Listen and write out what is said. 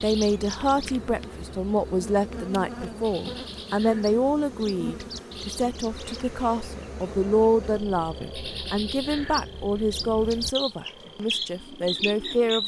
They made a hearty breakfast on what was left the night before, and then they all agreed to set off to the castle of the Lord Dunlavin and give him back all his gold and silver. Mischief, there's no fear of